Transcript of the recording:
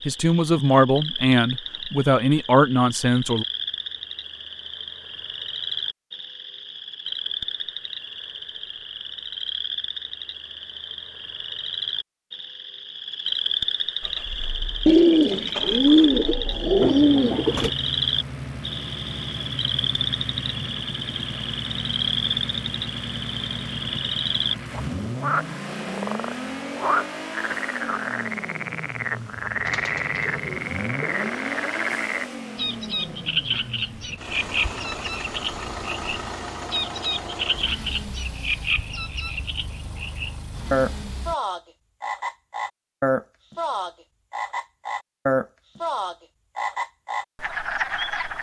His tomb was of marble and, without any art nonsense or frog. Frog. Frog.